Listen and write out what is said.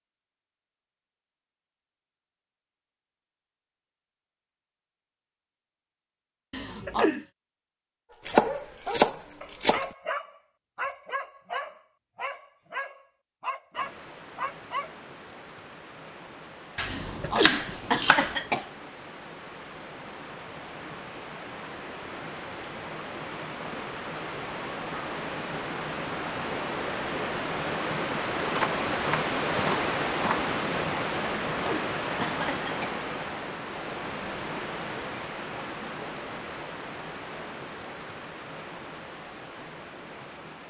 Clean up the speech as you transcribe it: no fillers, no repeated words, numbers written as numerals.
(no speech)